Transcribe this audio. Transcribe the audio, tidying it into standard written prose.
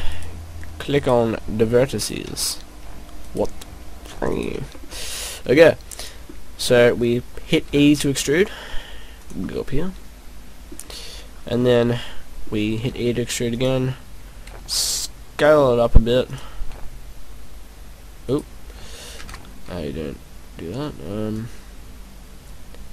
Click on the vertices. What? Okay. So we hit E to extrude. Go up here. And then we hit E to extrude again. Scale it up a bit. Oop. I don't do that.